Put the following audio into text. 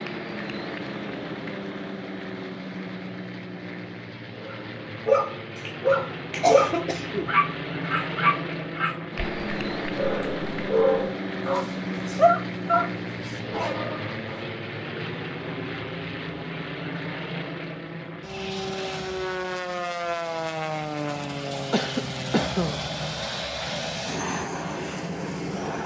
(no speech)